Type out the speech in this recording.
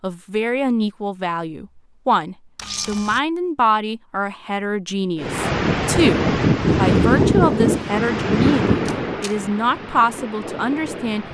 of very unequal value. 1. The mind and body are heterogeneous. 2. By virtue of this heterogeneity, it is not possible to understand